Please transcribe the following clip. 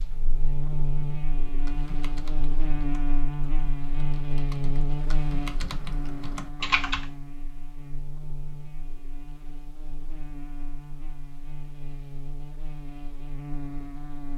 (no speech)